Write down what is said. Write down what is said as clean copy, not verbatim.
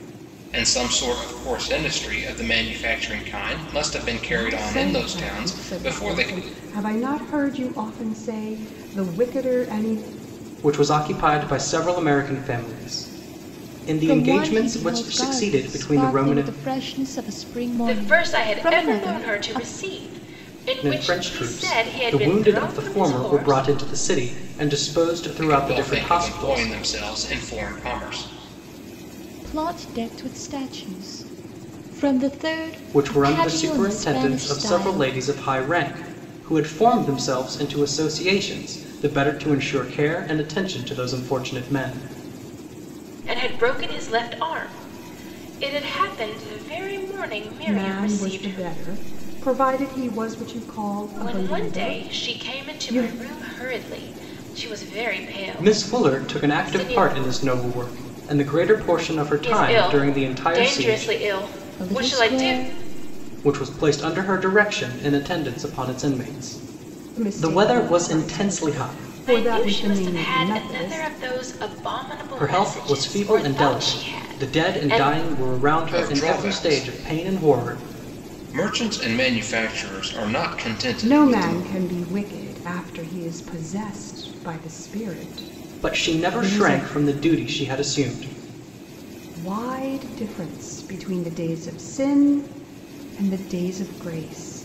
And some sort of coarse industry of the manufacturing kind must have been carried on in those towns before they could... Have I not heard you often say, the wickeder any... Which was occupied by several American families. In the engagements which succeeded between the Roman and... The freshness of a spring morning. The first I had ever known her to receive, in which French troops, the wounded of the former were brought into the city and disposed throughout the different hospitals. Employing themselves in foreign commerce. Plot decked with statues. From the third, which were under the superintendence of several ladies of high rank, who had formed themselves into associations, the better to ensure care and attention to those unfortunate men. And had broken his left arm. It had happened the very morning Miriam received her. Better, provided he was what you call a believer. When one day she came into my room hurriedly, she was very pale. Miss Fuller took an active part in this noble work, and the greater portion of her time during the entire siege. Dangerously ill. What shall I do? Which was placed under her direction in attendance upon its inmates. The weather was intensely hot. I knew she must have had another of those abominable Her health was feeble and delicate. The dead and dying were around her in every stage of pain and horror. Merchants and manufacturers are not contented. No man can be wicked after he is possessed by the Spirit. But she never shrank from the duty she had assumed. Wide difference between the days of sin and the days of grace.